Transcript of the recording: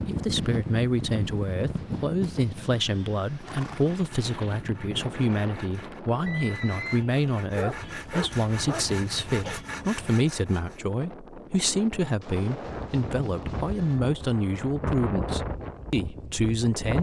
If the spirit may return to Earth, clothed in flesh and blood, and all the physical attributes of humanity, why may it not remain on Earth as long as it sees fit? Not for me, said Mountjoy, who seemed to have been enveloped by a most unusual prudence. 2s and 10s?